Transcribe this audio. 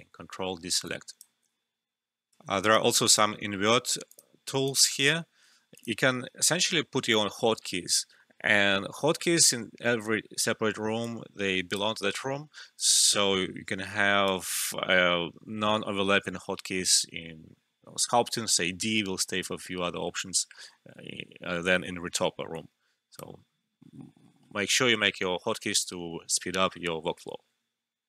Control deselect. There are also some invert tools here. You can essentially put your own hotkeys, and hotkeys in every separate room, they belong to that room. So you can have non-overlapping hotkeys in sculpting. Say D will stay for a few other options than in retopper room. So make sure you make your hotkeys to speed up your workflow.